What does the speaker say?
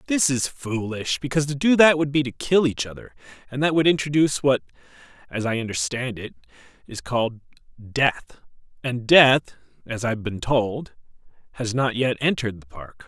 This is foolish, because to do that would be to kill each other, and that would introduce what, as I understand it, is called death. And death, as I've been told, has not yet entered the park.